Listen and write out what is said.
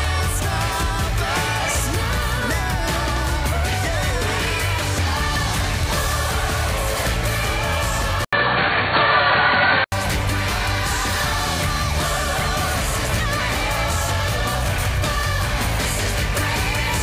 (no speech)